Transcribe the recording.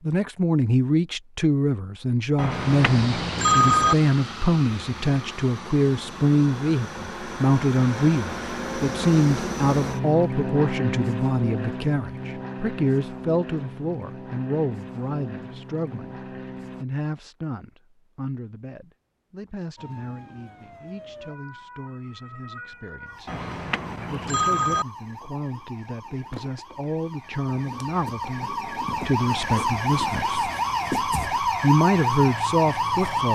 The next morning he reached Two Rivers, and Jacques met him with a span of ponies attached to a queer spring vehicle mounted on wheels that seemed out of all proportion to the body of the carriage. Prick-Ears fell to the floor and rolled, writhing, struggling, and half-stunned, under the bed. They passed a merry evening, each telling stories of his experiences, which were so different in quality that they possessed all the charm of novelty to the respective listeners. You might have heard soft footfalls